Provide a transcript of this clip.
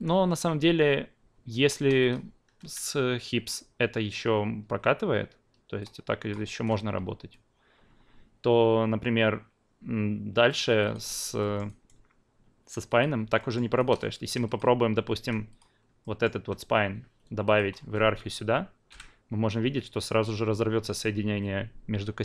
Но на самом деле, если с Hips это еще прокатывает, то есть так еще можно работать, то, например, дальше со спайном так уже не поработаешь. Если мы попробуем, допустим, вот этот вот спайн добавить в иерархию сюда, мы можем видеть, что сразу же разорвется соединение между